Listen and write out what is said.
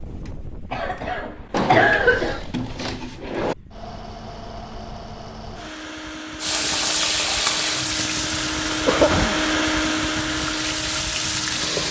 (no speech)